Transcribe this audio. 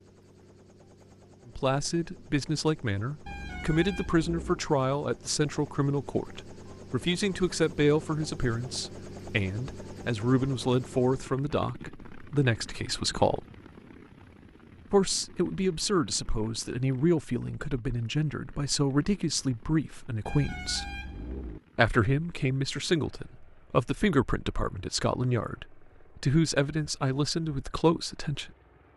In placid, businesslike manner, committed the prisoner for trial at the Central Criminal Court, refusing to accept bail for his appearance, and, as Reuben was led forth from the dock, the next case was called. Of course, it would be absurd to suppose that any real feeling could have been engendered by so ridiculously brief an acquaintance. After him came Mr. Singleton, of the fingerprint department at Scotland Yard, to whose evidence I listened with close attention.